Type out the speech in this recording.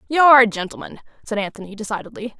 "You're a gentleman," said Anthony decidedly.